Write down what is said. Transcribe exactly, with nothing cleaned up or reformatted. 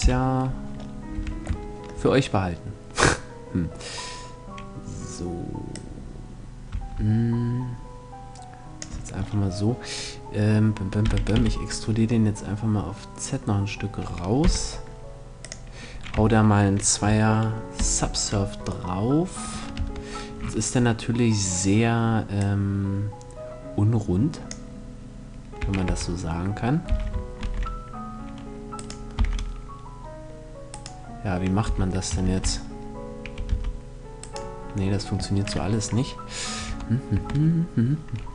Ja, für euch behalten. hm. So. Hm. Jetzt einfach mal so. Ähm, bim, bim, bim, bim. Ich extrudiere den jetzt einfach mal auf Z noch ein Stück raus. Hau da mal ein Zweier Subsurf drauf. Jetzt ist der natürlich sehr ähm, unrund, wenn man das so sagen kann. Ja, wie macht man das denn jetzt? Nee, das funktioniert so alles nicht.